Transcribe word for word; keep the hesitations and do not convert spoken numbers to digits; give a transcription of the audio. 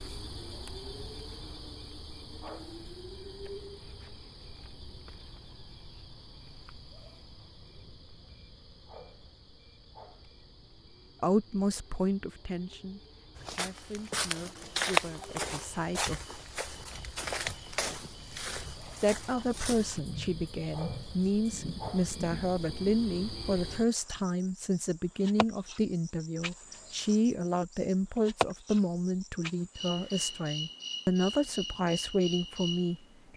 Outmost point of tension, Catherine's nerves quivered at the sight of that other person, she began, means Mister Herbert Linley. For the first time since the beginning of the interview, she allowed the impulse of the moment to lead her astray. Another surprise waiting for me.